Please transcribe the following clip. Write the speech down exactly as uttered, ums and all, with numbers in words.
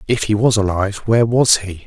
If he was alive, where was he?